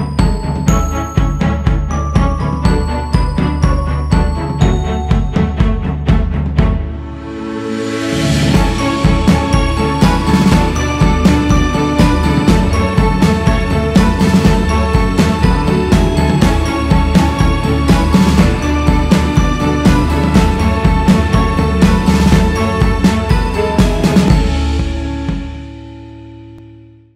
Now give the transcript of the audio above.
(no speech)